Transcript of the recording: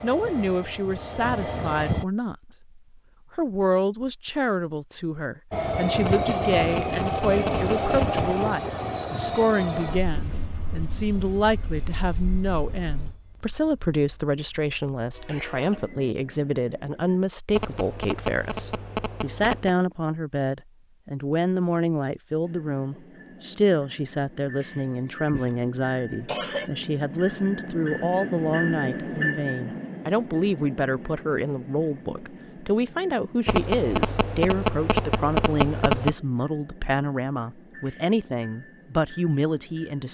No one knew if she were satisfied or not. Her world was charitable to her, and she lived a gay and quite irreproachable life. The scoring began, and seemed likely to have no end. Priscilla produced the registration list and triumphantly exhibited an unmistakable Kate Ferris. She sat down upon her bed, and when the morning light filled the room, still she sat there listening in trembling anxiety, as she had listened through all the long night in vain. I don't believe we'd better put her in the roll book till we find out who she is, dare approach the chronicling of this muddled panorama with anything but humility and